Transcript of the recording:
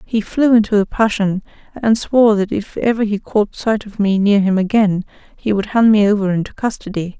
He flew into a passion, and swore that if ever he caught sight of me near him again, he would hand me over into custody.